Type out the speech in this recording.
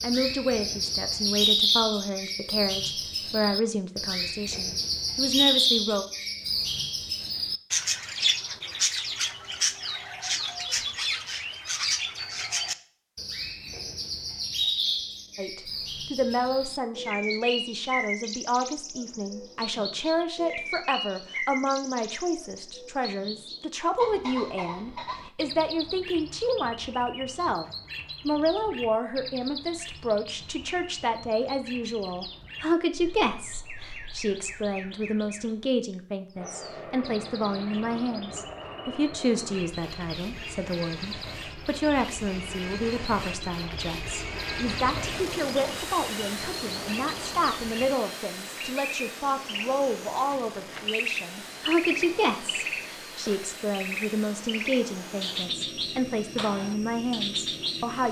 I moved away a few steps and waited to follow her into the carriage, where I resumed the conversation. It was nervously roped. To the mellow sunshine and lazy shadows of the August evening. I shall cherish it forever among my choicest treasures. The trouble with you, Anne, is that you're thinking too much about yourself. Marilla wore her amethyst brooch to church that day as usual. How could you guess? She exclaimed with the most engaging frankness, and placed the volume in my hands. If you choose to use that title, said the warden, but your excellency will be the proper style of dress. You've got to keep your wits about you in cooking and not stop in the middle of things to let your thoughts rove all over creation. How could you guess? She exclaimed with the most engaging frankness, and placed the volume in my hands. Oh, how